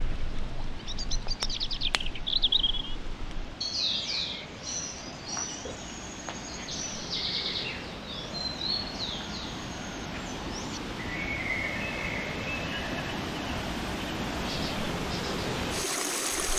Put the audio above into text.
(no speech)